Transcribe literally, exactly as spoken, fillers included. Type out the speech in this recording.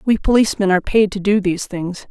We policemen are paid to do these things.